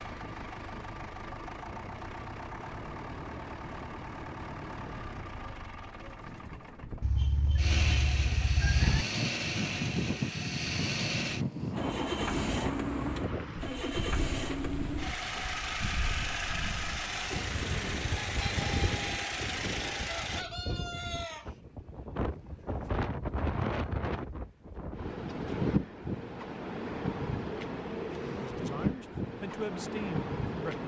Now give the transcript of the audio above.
To abstain from